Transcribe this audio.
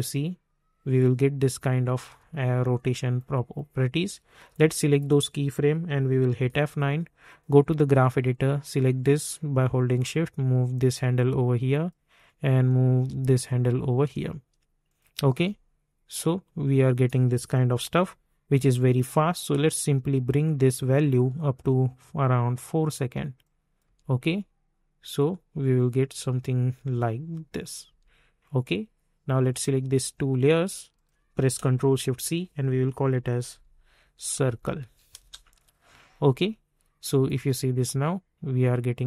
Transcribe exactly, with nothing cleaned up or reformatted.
see, we will get this kind of uh, rotation properties. Let's select those keyframe and we will hit F nine. Go to the graph editor, select this by holding shift, move this handle over here and move this handle over here. Okay, so we are getting this kind of stuff which is very fast. So let's simply bring this value up to around four seconds. Okay, so we will get something like this. Okay, now let's select these two layers, press Ctrl Shift C and we will call it as circle. Okay, so if you see this now, we are getting